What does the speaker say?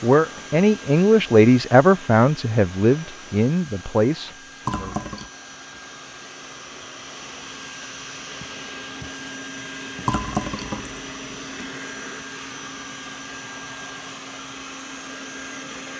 Were any English ladies ever found to have lived in the place?